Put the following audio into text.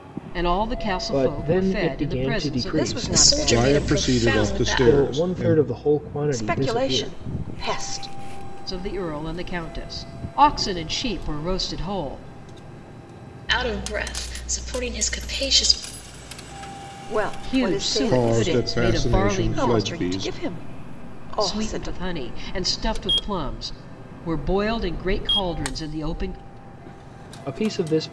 And all the castle folk were fed in the prison, so this was not fair. Jaya proceeded up the stairs. 1/3 of the whole quantity speculation. Pest. Of the Earl and the Countess. Oxen and sheep were roasted whole. Out of breath, supporting his capacious... Well, huge soup puddings made of barley meal. How much are you to give him? Sweetened with honey and stuffed with plums, were boiled in great cauldrons in the open... A piece of this